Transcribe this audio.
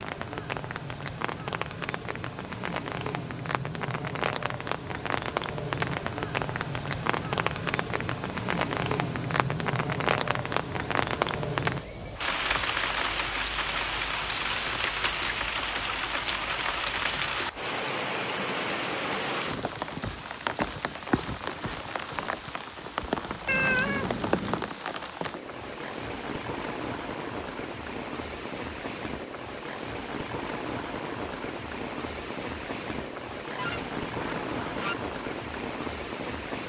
(no speech)